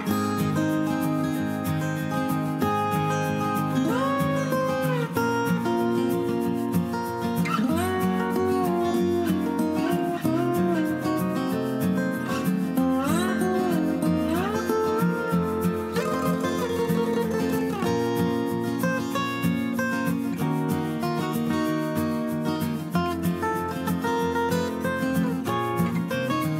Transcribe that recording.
(no speech)